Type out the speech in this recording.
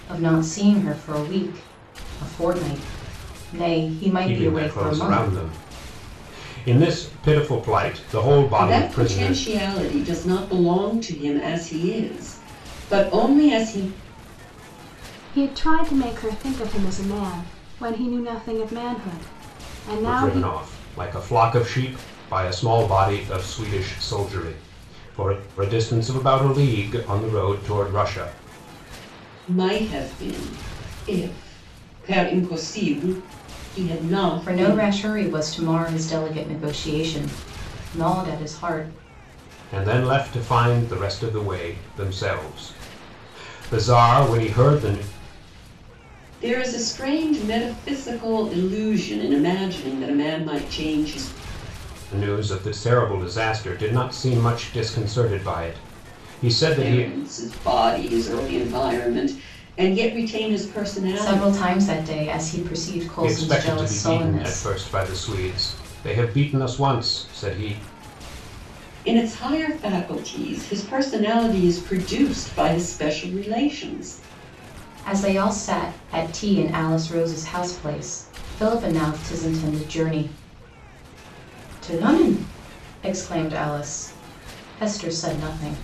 of not seeing her for a week, a fortnight. Nay, he might be away for a month. In this pitiful plight, the whole body of prisoners... That potentiality does not belong to him as he is, but only as he... He had tried to make her think of him as a man, when he knew nothing of manhood. And now driven off, like a flock of sheep, by a small body of Swedish soldiery, for a distance of about a league on the road toward Russia. Might have been, if, per impossible, he had not... For no rash hurry was to mar his delicate negotiation, gnawed at his heart. And then left to find the rest of the way themselves. The Tsar, when he heard the... There is a strange metaphysical illusion in imagining that a man might change his... The news of this terrible disaster did not seem much disconcerted by it. He said that his body, his early environment, and yet retain his personality. Several times that day, as he perceived Coulson's jealous sullenness. At first by the Swedes. They have beaten us once, said he. In its higher faculties, his personality is produced by his special relations. As they all sat at tea in Alice Rose's house place, Philip announced his intended journey. To London, exclaimed Alice. Hester said nothing.